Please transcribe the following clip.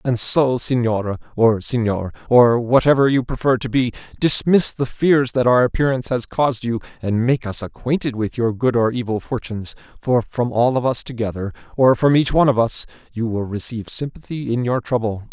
And so, Signora, or Signor, or whatever you prefer to be, dismiss the fears that our appearance has caused you, and make us acquainted with your good or evil fortunes, for from all of us together, or from each one of us, you will receive sympathy in your trouble.